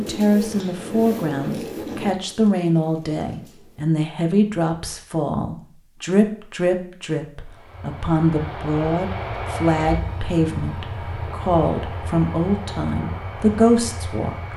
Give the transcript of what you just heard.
The terrace in the foreground catch the rain all day, and the heavy drops fall, drip, drip, drip, upon the broad, flagged pavement called, from old time, the Ghost's Walk.